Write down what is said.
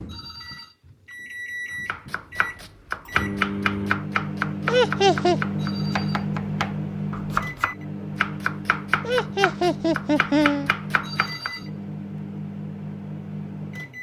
(no speech)